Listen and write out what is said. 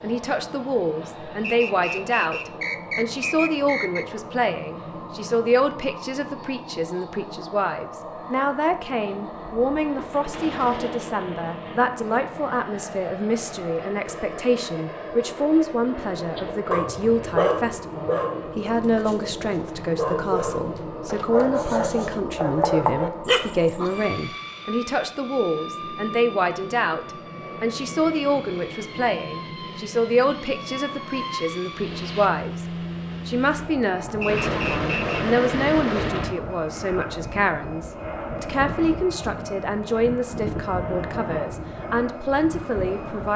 and he touched the walls, and they widened out, and she saw the organ which was playing. She saw the old pictures of the preachers and the preachers' wives. Now there came, warming the frosty heart of December, that delightful atmosphere of mystery and expectation which forms one pleasure of the great Yuletide festival. He had no longer strength to go to the castle, so calling a passing countryman to him, he gave him a ring. And he touched the walls, and they widened out, and she saw the organ which was playing. She saw the old pictures of the preachers and the preachers' wives. She must be nursed and waited upon, and there was no one whose duty it was so much as Karen's. It carefully constructed and joined the stiff cardboard covers, and plentifully provided